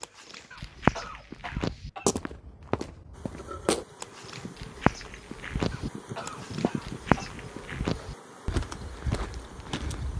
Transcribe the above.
(no speech)